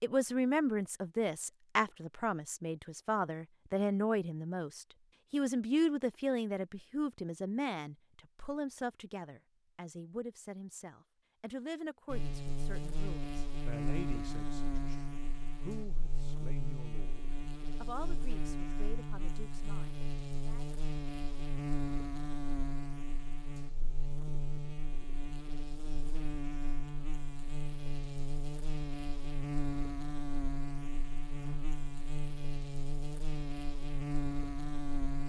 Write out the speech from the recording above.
It was the remembrance of this, after the promise made to his father, that annoyed him the most. He was imbued with a feeling that it behooved him as a man to pull himself together, as he would have said himself, and to live in accordance with certain rules. Fair lady, said Sir Tristram, who hath slain your lord? Of all the griefs which weighed upon the Duke's mind,